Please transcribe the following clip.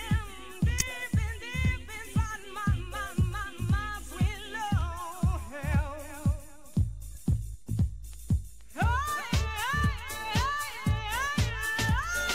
(no speech)